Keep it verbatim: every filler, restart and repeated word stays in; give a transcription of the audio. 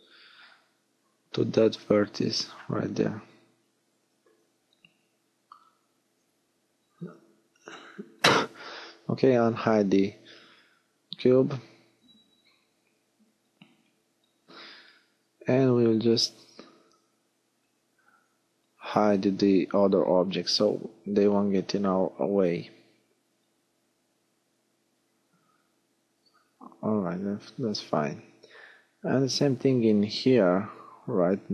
to that vertex right there. Okay, unhide the cube, and we will just hide the other objects so they won't get in our way. Alright, that's fine. And the same thing in here, right